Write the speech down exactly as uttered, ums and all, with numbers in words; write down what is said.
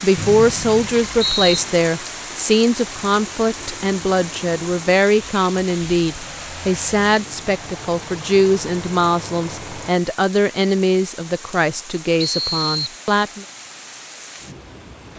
Before soldiers were placed there, scenes of conflict and bloodshed were very common indeed, a sad spectacle for Jews and Moslems and other enemies of the Christ to gaze upon.